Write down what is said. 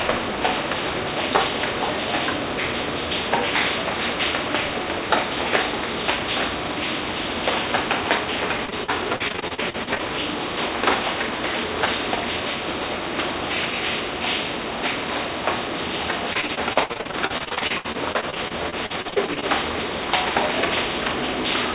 (no speech)